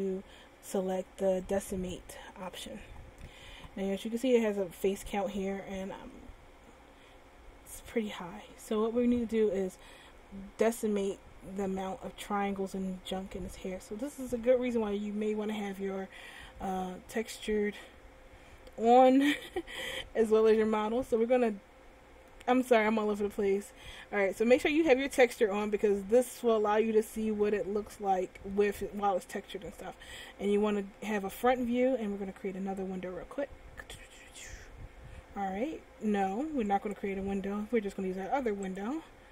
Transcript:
to select the decimate option. Now as you can see, it has a face count here, and it's pretty high. So what we need to do is decimate the amount of triangles and junk in his hair. So this is a good reason why you may want to have your textured on as well as your model. So we're gonna, I'm sorry, I'm all over the place. Alright, so make sure you have your texture on, because this will allow you to see what it looks like with it while it's textured and stuff. And you want to have a front view, and we're going to create another window real quick. Alright, no, we're not going to create a window. We're just going to use our other window.